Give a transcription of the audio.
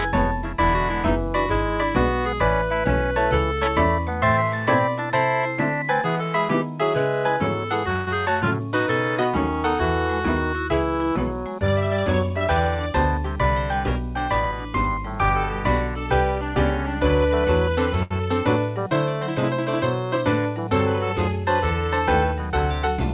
(no speech)